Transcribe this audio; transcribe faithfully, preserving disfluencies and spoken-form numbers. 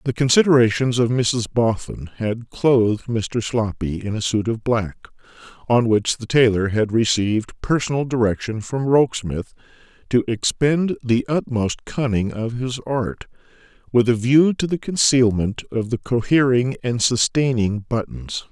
The considerations of Missus Boffin had clothed Mister Sloppy in a suit of black, on which the tailor had received personal direction from Rokesmith to expend the utmost cunning of his art, with a view to the concealment of the cohering and sustaining buttons.